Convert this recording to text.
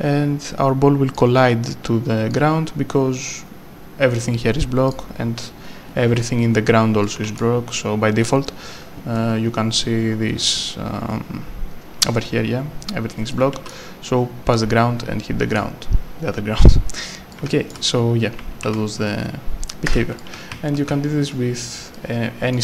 and our ball will collide to the ground because everything here is block and everything in the ground also is block. So by default you can see this over here, yeah, everything is blocked. So pass the ground and hit the ground, the other ground. Okay, so yeah, that was the behavior, and you can do this with any